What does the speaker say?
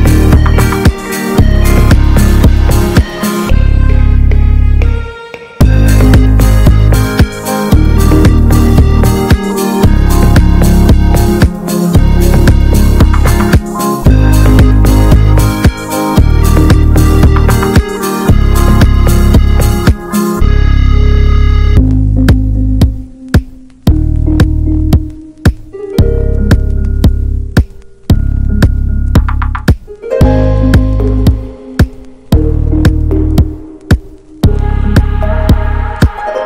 (no speech)